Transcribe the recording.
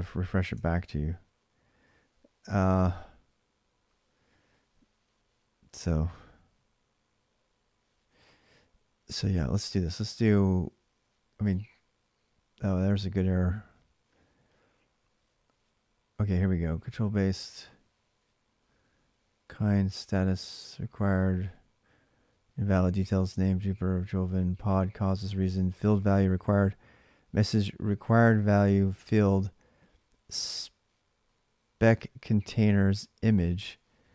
refresh it back to you. So yeah, let's do this. Let's do, I mean, oh, there's a good error. Okay, here we go. Control based, kind, status required, invalid details, name, Jupiter, Joven, pod, causes, reason, field value required, message required value, field, spec containers, image,